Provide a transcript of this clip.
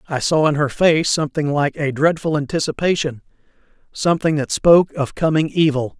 I saw in her face something like a dreadful anticipation, something that spoke of coming evil.